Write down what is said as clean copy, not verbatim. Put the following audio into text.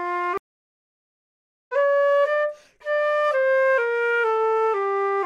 (no speech)